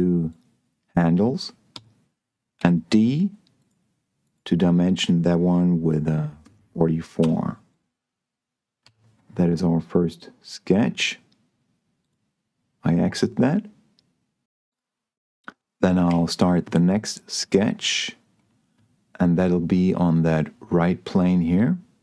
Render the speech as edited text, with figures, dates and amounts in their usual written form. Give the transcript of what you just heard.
to handles, and D to dimension that one with a 44. That is our first sketch. I exit that. Then I'll start the next sketch, and that'll be on that right plane here.